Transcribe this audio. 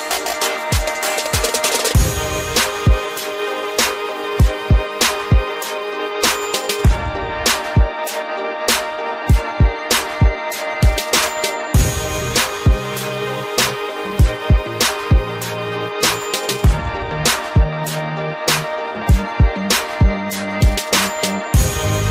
(no speech)